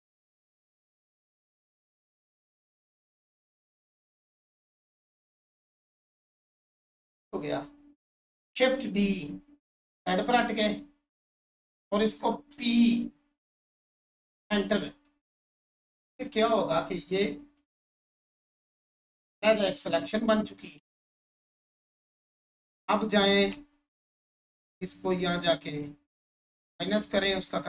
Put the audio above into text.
हो गया। Shift D head पर हट गए और इसको पी एंटर, क्या होगा कि ये एक सिलेक्शन बन चुकी। अब जाएं इसको यहाँ जाके माइनस करें उसका